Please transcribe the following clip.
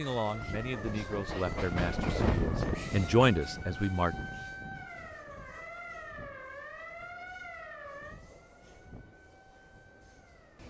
along, many of the Negroes left their masters' fields and joined us as we marched.